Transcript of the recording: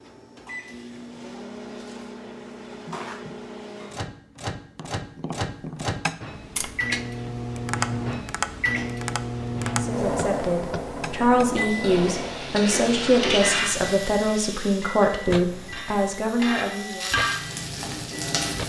Charles E. Hughes, an Associate Justice of the Federal Supreme Court who, as Governor of New York,